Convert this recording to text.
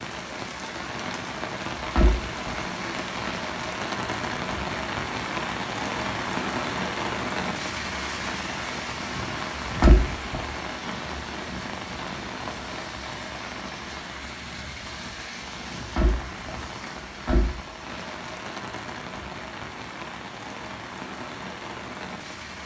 (no speech)